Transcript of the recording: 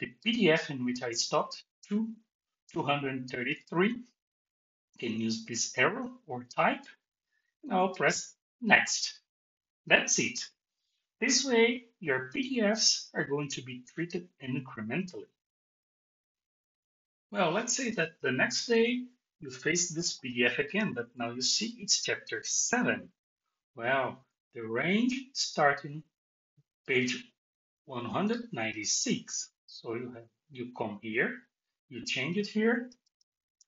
the PDF in which I stopped, 233, can use this arrow or type, and I'll press next. That's it. This way, your PDFs are going to be treated incrementally. Well, let's say that the next day you face this PDF again, but now you see it's chapter 7. Well, the range starting page 196. So you come here, you change it here,